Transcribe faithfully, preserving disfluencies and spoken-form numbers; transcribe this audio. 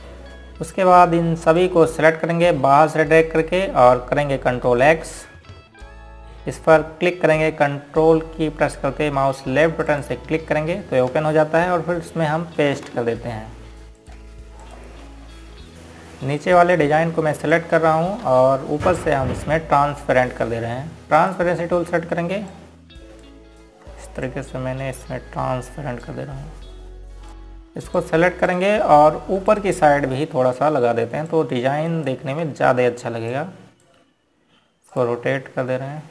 उसके बाद इन सभी को सेलेक्ट करेंगे बाहर से ड्रैग करके और करेंगे कंट्रोल एक्स। इस पर क्लिक करेंगे, कंट्रोल की प्रेस करके माउस लेफ्ट बटन से क्लिक करेंगे तो ये ओपन हो जाता है और फिर इसमें हम पेस्ट कर देते हैं। नीचे वाले डिज़ाइन को मैं सेलेक्ट कर रहा हूँ और ऊपर से हम इसमें ट्रांसपेरेंट कर दे रहे हैं। ट्रांसपेरेंसी टूल सेलेक्ट करेंगे, इस तरीके से मैंने इसमें ट्रांसपेरेंट कर दे रहा हूँ। इसको सेलेक्ट करेंगे और ऊपर की साइड भी थोड़ा सा लगा देते हैं तो डिज़ाइन देखने में ज़्यादा अच्छा लगेगा। इसको रोटेट कर दे रहे हैं।